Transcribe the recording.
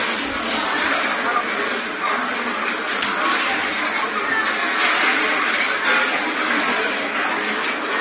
(no speech)